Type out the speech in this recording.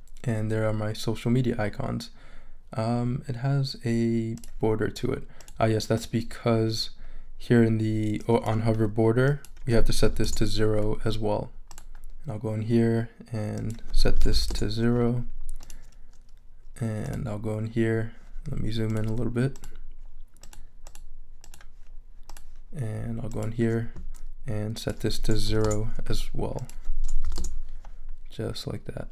And there are my social media icons. It has a border to it. Yes, that's because here in the on hover border, we have to set this to 0 as well. And I'll go in here and set this to 0. And I'll go in here. Let me zoom in a little bit. And I'll go in here and set this to 0 as well. Just like that.